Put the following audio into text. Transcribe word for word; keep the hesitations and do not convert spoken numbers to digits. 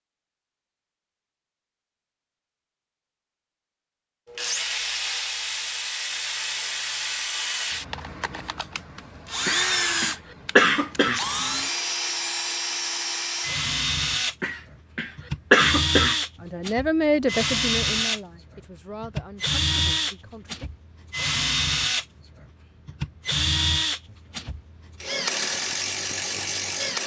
And I never made a better dinner in my life. It was rather uncomfortable to be contradicted.